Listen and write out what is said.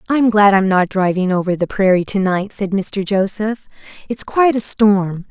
"I'm glad I'm not driving over the prairie tonight," said Mr. Joseph. "It's quite a storm.